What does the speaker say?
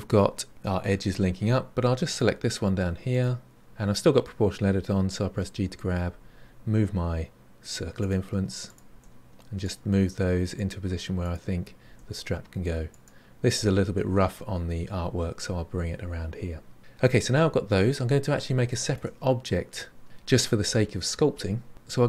We've got our edges linking up, but I'll just select this one down here, and I've still got proportional edit on, so I'll press G to grab, move my circle of influence, and just move those into a position where I think the strap can go. This is a little bit rough on the artwork, so I'll bring it around here. Okay, so now I've got those, I'm going to actually make a separate object just for the sake of sculpting. So